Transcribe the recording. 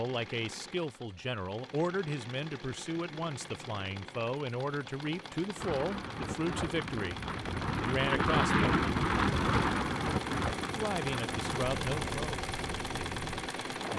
like a skillful general, ordered his men to pursue at once the flying foe in order to reap to the full the fruits of victory. He ran across the open, driving at the scrub no foe.